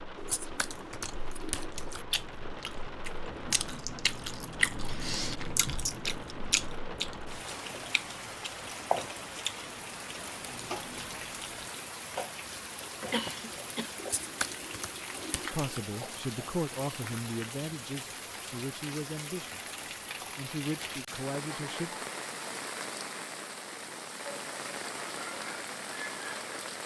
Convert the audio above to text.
Possible should the court offer him the advantages for which he was ambitious, and to which the coadjutorship